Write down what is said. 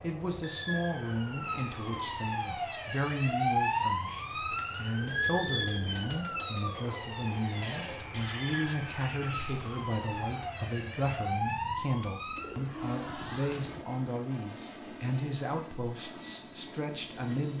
It was a small room into which they walked, very meanly furnished. An elderly man, in the dress of a mule, was reading a tattered paper by the light of a guttering candle of Les Andelys, and his outposts stretched amid